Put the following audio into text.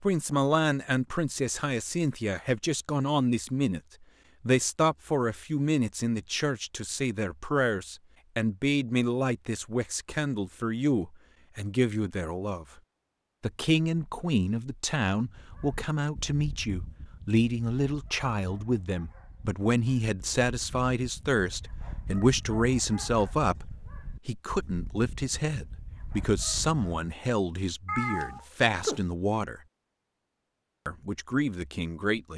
Prince Milan and Princess Hyacinthia have just gone on this minute. They stopped for a few minutes in the church to say their prayers and bade me light this wax candle for you and give you their love. The king and queen of the town will come out to meet you, leading a little child with them. But when he had satisfied his thirst and wished to raise himself up, he couldn't lift his head because someone held his beard fast in the water, which grieved the king greatly.